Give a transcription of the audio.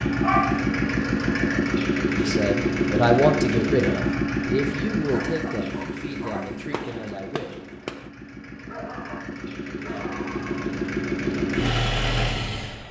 He said, that I want to get rid of. If you will take them and feed them and treat them as I wish.